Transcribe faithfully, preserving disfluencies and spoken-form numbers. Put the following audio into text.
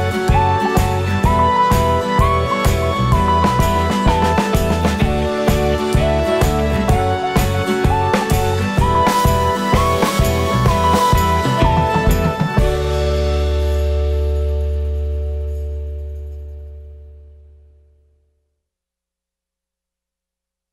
(no speech)